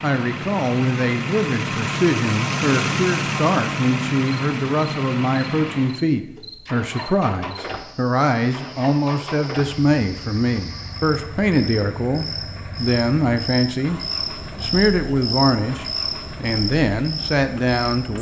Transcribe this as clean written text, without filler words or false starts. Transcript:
I recall with a vivid precision her clear start when she heard the rustle of my approaching feet, her surprise, her eyes almost of dismay for me. First painted the arcueil, then, I fancy, smeared it with varnish, and then sat down to